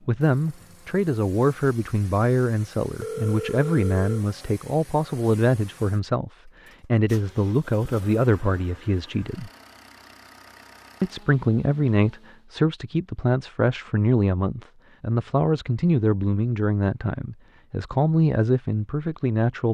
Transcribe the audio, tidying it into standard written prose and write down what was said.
With them, trade is a warfare between buyer and seller, in which every man must take all possible advantage for himself, and it is the lookout of the other party if he is cheated. Light sprinkling every night serves to keep the plants fresh for nearly a month, and the flowers continue their blooming during that time, as calmly as if in perfectly natural